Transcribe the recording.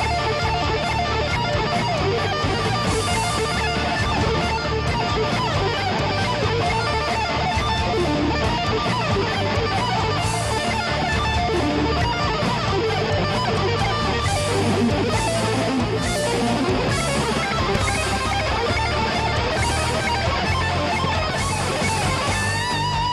(no speech)